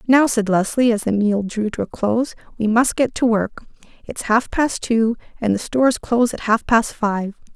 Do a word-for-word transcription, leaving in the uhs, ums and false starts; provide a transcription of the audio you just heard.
"Now," said Leslie as the meal drew to a close, "we must get to work. It's half past two, and the stores close at half past five.